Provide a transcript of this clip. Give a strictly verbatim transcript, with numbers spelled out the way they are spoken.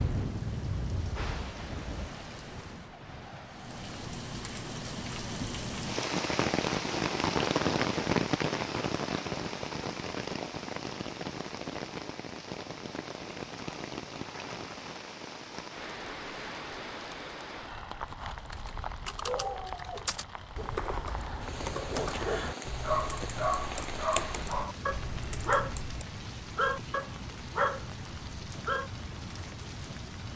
(no speech)